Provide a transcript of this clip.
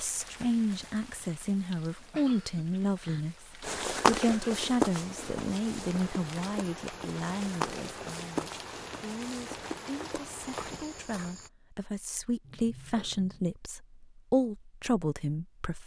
strange axis in her of haunting loveliness, the gentle shadows that lay beneath her wide yet languorous eyes, the almost imperceptible tremor of her sweetly fashioned lips, all troubled him profoundly.